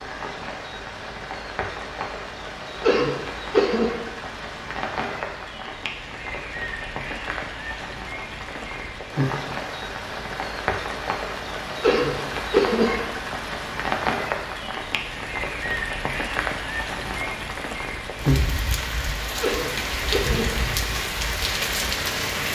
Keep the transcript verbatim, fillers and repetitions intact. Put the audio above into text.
(no speech)